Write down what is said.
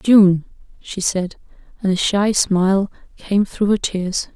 "June," she said, and a shy smile came through her tears.